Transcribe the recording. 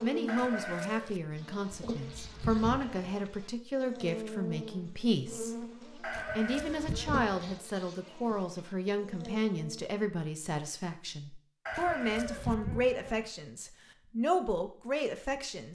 Many homes were happier in consequence, for Monica had a particular gift for making peace, and even as a child had settled the quarrels of her young companions to everybody's satisfaction. For a man to form great affections, noble, great affections,